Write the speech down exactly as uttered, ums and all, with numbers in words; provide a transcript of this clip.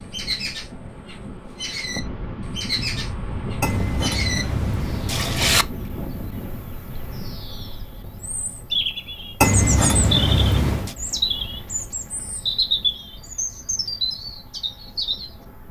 (no speech)